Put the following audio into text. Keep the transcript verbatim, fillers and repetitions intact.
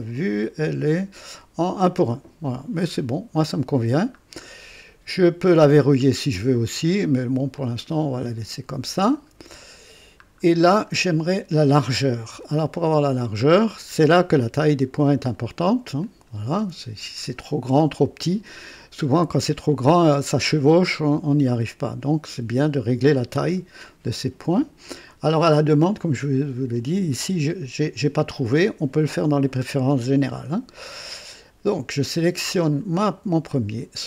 vue, elle est en un pour un. Voilà. Mais c'est bon, moi ça me convient. Je peux la verrouiller si je veux aussi, mais bon, pour l'instant, on va la laisser comme ça. Et là, j'aimerais la largeur. Alors, pour avoir la largeur, c'est là que la taille des points est importante. Hein. Voilà, si c'est trop grand, trop petit, souvent, quand c'est trop grand, ça chevauche, on n'y arrive pas. Donc, c'est bien de régler la taille de ces points. Alors, à la demande, comme je vous l'ai dit, ici, je n'ai pas trouvé. On peut le faire dans les préférences générales. Hein. Donc, je sélectionne ma, mon premier